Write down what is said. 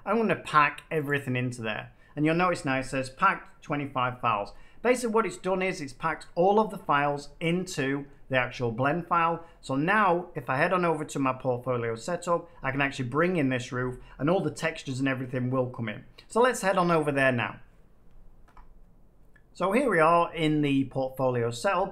I'm going to pack everything into there. And you'll notice now it says packed 25 files. Basically what it's done is it's packed all of the files into the actual blend file. So now if I head on over to my portfolio setup, I can actually bring in this roof and all the textures and everything will come in. So let's head on over there now. So here we are in the portfolio setup.